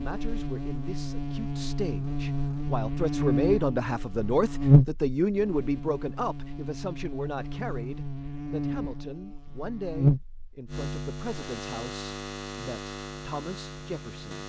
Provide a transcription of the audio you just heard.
Matters were in this acute stage, while threats were made on behalf of the North that the Union would be broken up if Assumption were not carried, that Hamilton, one day, in front of the President's house, met Thomas Jefferson.